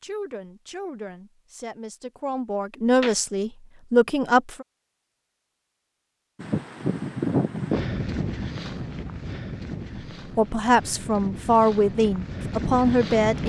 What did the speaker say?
"Children, children," said Mr. Kronborg nervously, looking up from or perhaps from far within, upon her bed